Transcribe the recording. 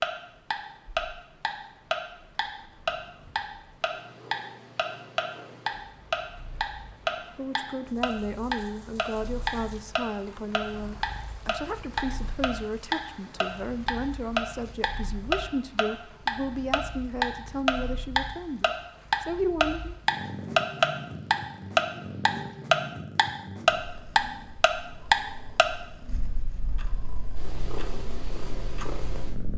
Good, good men, they honour you, and God your Father smiled upon your work. I shall have to presuppose your attachment to her, and to enter on the subject as you wish me to do, will be asking her to tell me whether she returns it. So he warned me.